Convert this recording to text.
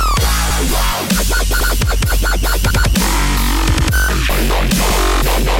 (no speech)